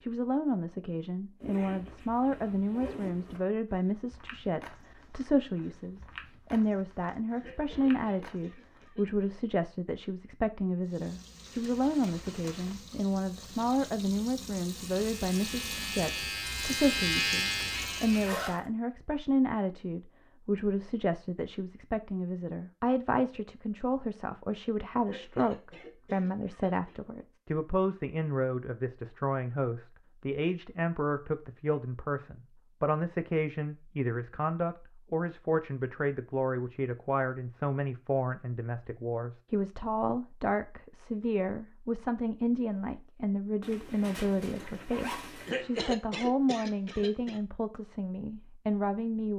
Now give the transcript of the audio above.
She was alone on this occasion, in one of the smaller of the numerous rooms devoted by Mrs. Touchett to social uses, and there was that in her expression and attitude which would have suggested that she was expecting a visitor. She was alone on this occasion, in one of the smaller of the numerous rooms devoted by Mrs. Touchett to social uses, and there was that in her expression and attitude which would have suggested that she was expecting a visitor. "I advised her to control herself, or she would have a stroke," grandmother said afterwards. To oppose the inroad of this destroying host, the aged emperor took the field in person, but on this occasion either his conduct or his fortune betrayed the glory which he had acquired in so many foreign and domestic wars. He was tall, dark, severe, with something Indian-like in the rigid immobility of her face. She spent the whole morning bathing and poulticing me, and rubbing me